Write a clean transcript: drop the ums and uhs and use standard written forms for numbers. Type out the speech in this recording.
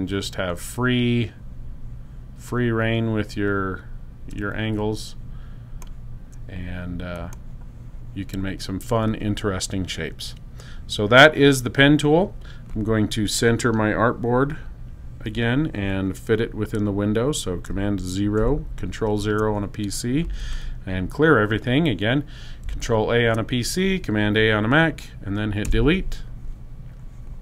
Just have free reign with your angles, and you can make some fun, interesting shapes. So that is the pen tool. I'm going to center my artboard again and fit it within the window. So Command 0, Control 0 on a PC, and clear everything. Again, Control A on a PC, Command A on a Mac, and then hit delete.